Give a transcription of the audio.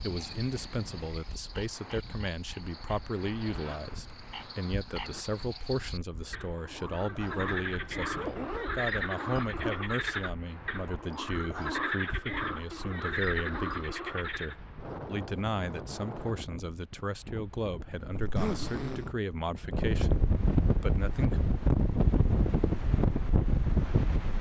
It was indispensable that the space at their command should be properly utilized, and yet that the several portions of the store should all be readily accessible. "God and Mahomet have mercy on me!" muttered the Jew, whose creed frequently assumed a very ambiguous character. "We deny that some portions of the terrestrial globe had undergone a certain degree of modification, but nothing